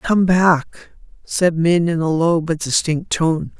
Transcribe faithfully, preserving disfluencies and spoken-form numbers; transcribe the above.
"Come back," said Min in a low but distinct tone.